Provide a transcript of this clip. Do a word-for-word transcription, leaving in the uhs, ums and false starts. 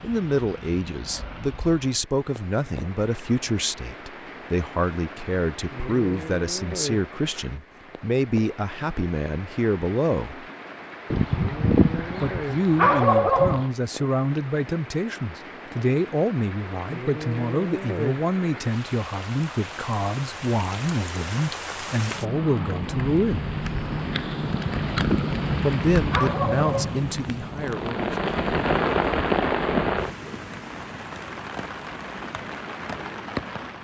In the Middle Ages, the clergy spoke of nothing but a future state. They hardly cared to prove that a sincere Christian may be a happy man here below. But you in your towns are surrounded by temptations. Today all may be right, but tomorrow the evil one may tempt your husband with cards, wine, or women, and all will go to ruin. From them it mounts into the higher orders.